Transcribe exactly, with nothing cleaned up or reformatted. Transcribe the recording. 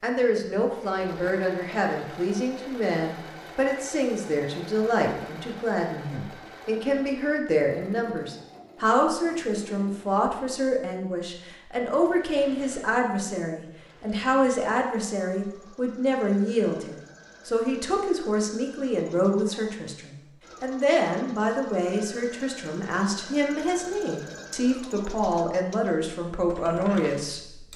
And there is no flying bird under heaven pleasing to man, but it sings there to delight and to gladden him. It can be heard there in numbers how Sir Tristram fought for Sir Anguish and overcame his adversary, and how his adversary would never yield him. So he took his horse meekly and rode with Sir Tristram. And then, by the way, Sir Tristram asked him his name, received the pall and letters from Pope Honorius.